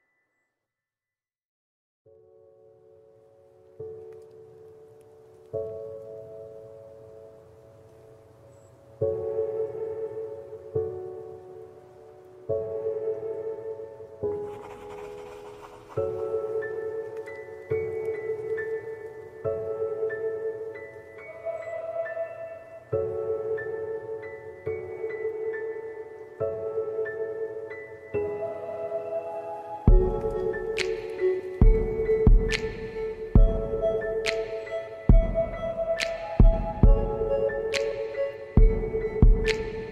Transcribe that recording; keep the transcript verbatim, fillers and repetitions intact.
(no speech)